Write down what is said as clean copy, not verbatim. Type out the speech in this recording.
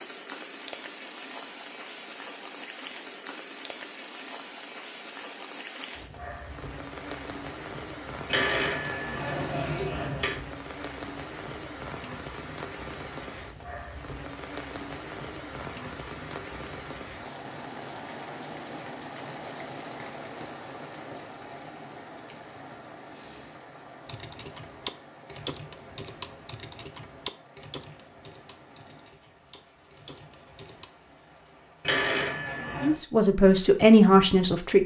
Was opposed to any harshness of treatment.